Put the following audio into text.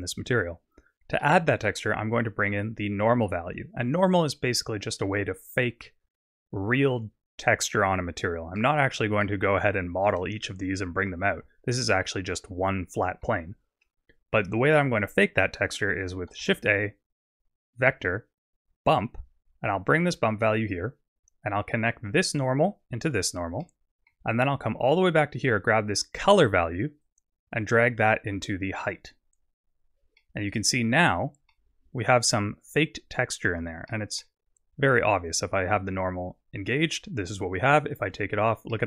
this material. To add that texture, I'm going to bring in the normal value. And normal is basically just a way to fake real texture on a material. I'm not actually going to go ahead and model each of these and bring them out. This is actually just one flat plane. But the way that I'm going to fake that texture is with Shift-A, vector, bump, and I'll bring this bump value here, and I'll connect this normal into this normal, and then I'll come all the way back to here, grab this color value, and drag that into the height. And you can see now we have some faked texture in there, and it's very obvious. If I have the normal engaged, this is what we have. If I take it off, look at